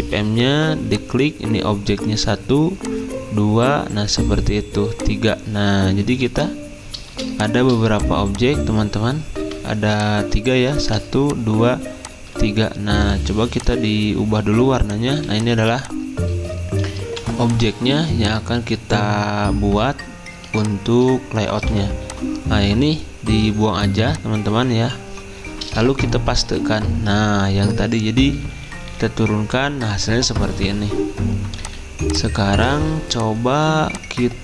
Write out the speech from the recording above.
PM nya diklik, ini objeknya 1, 2, nah seperti itu, 3. Nah jadi kita ada beberapa objek teman-teman, ada 3 ya, 1, 2, 3. Nah coba kita diubah dulu warnanya. Nah ini adalah objeknya yang akan kita buat untuk layoutnya. Nah ini dibuang aja teman-teman ya, lalu kita pastekan. Nah yang tadi jadi kita turunkan, nah hasilnya seperti ini. Sekarang coba kita